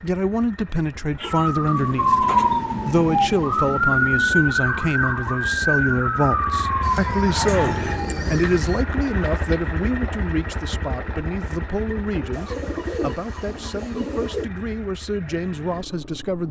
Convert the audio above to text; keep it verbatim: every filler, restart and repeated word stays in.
Yet I wanted to penetrate farther underneath, though a chill fell upon me as soon as I came under those cellular vaults. Exactly so, and it is likely enough that if we were to reach the spot beneath the polar regions, about that seventy-first degree where Sir James Ross has discovered